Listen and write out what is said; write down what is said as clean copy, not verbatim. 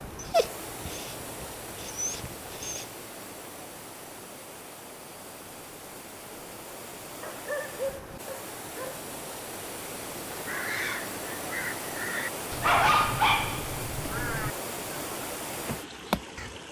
(no speech)